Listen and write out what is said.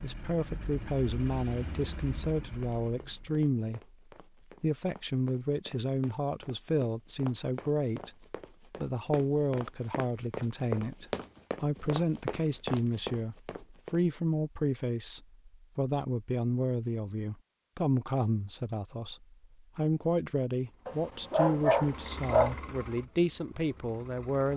This perfect repose of manner disconcerted Raoul extremely. The affection with which his own heart was filled seemed so great, that the whole world could hardly contain it. I present the case to you, monsieur, free from all preface, for that would be unworthy of you." "Come, come," said Athos, "I am quite ready. What do you wish me to say?" "Outwardly decent people there were